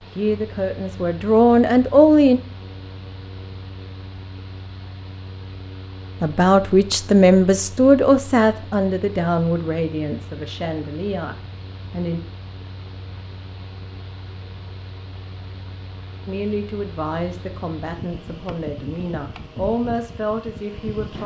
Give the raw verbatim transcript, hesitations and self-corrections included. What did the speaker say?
Here the curtains were drawn, and all the about which the members stood or sat under the downward radiance of a chandelier, and in merely to advise the combatants upon their demeanour, almost felt as if he were